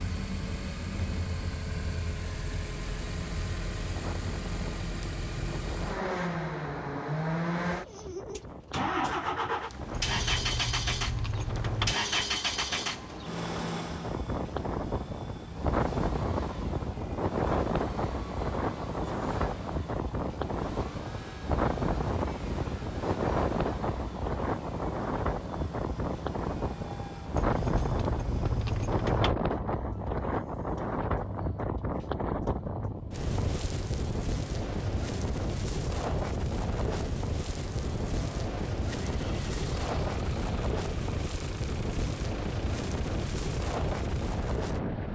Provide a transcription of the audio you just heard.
(no speech)